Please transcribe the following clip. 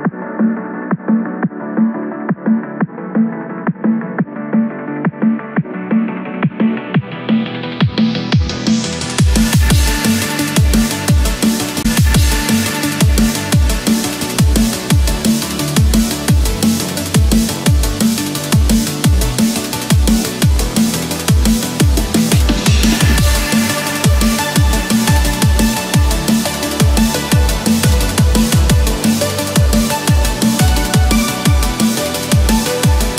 (no speech)